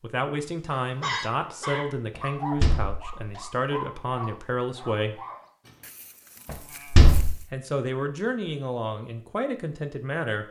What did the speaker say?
Without wasting time, Dot settled in the kangaroo's pouch, and they started upon their perilous way. And so they were journeying along in quite a contented manner